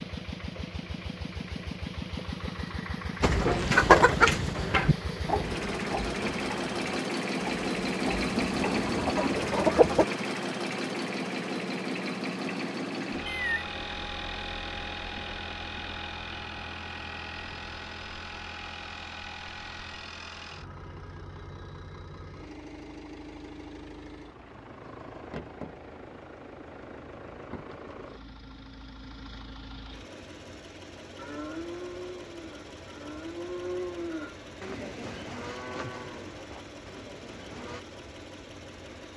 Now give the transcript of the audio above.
(no speech)